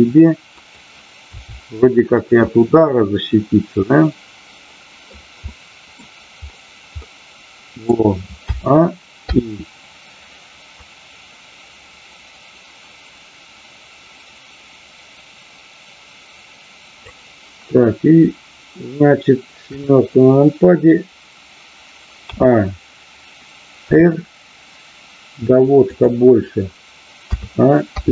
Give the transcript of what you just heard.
себе. Вроде как и от удара защититься, да? Вот. И так, и значит семерка на лампаде. R. Доводка больше.